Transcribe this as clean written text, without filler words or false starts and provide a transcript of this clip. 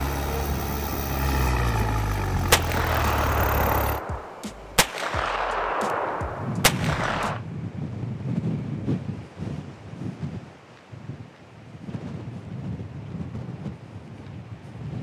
(no speech)